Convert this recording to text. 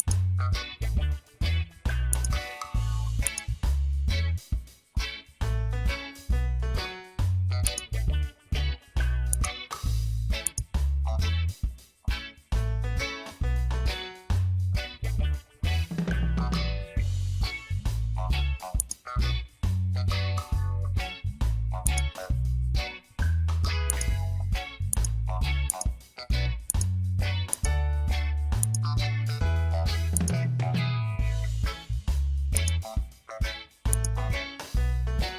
(no speech)